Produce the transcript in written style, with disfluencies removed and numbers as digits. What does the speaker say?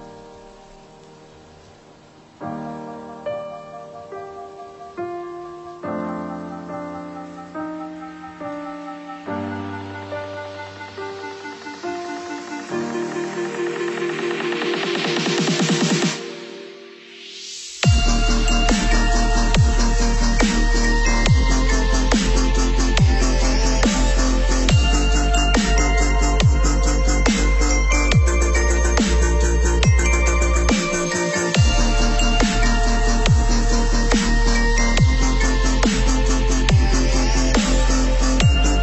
(no speech)